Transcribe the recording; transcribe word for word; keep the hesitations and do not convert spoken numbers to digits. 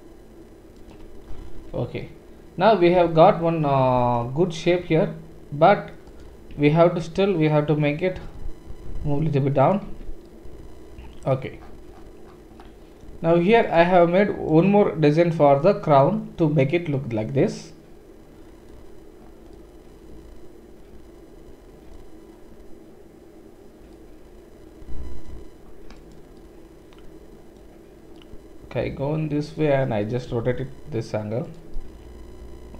Okay, now we have got one uh, good shape here, but we have to still we have to make it move a little bit down. Okay, now here I have made one more design for the crown to make it look like this. Okay, go in this way and I just rotate it this angle.